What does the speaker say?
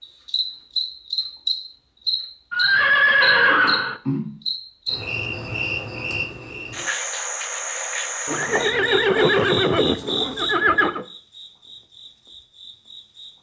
(no speech)